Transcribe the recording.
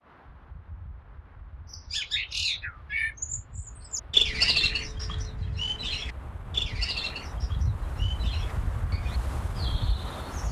(no speech)